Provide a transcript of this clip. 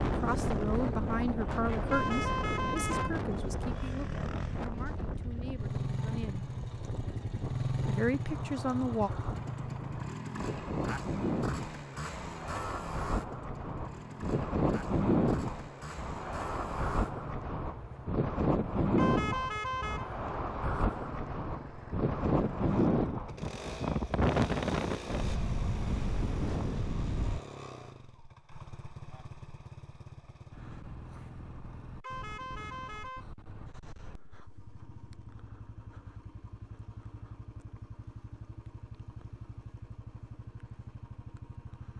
Across the road, behind her parlor curtains, Mrs. Perkins was keeping lookout and remarking to a neighbor who had run in. The very pictures on the wall.